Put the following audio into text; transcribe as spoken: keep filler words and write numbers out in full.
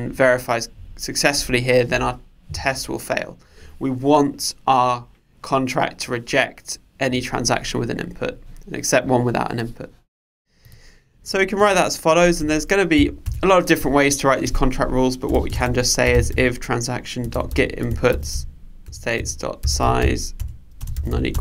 verifies successfully here, then our test will fail. We want our contract to reject any transaction with an input and accept one without an input. So we can write that as follows, and there's going to be a lot of different ways to write these contract rules, but what we can just say is if transaction.getInputs states.size not equal